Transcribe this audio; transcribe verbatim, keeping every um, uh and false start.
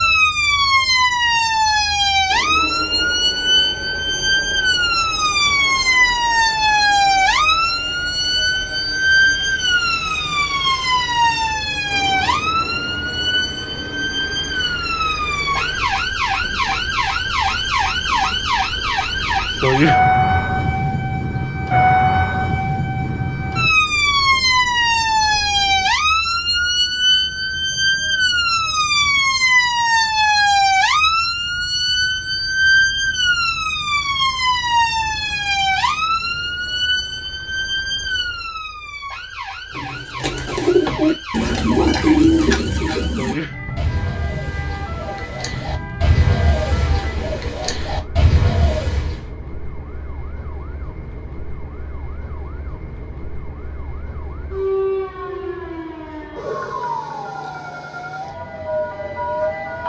(no speech)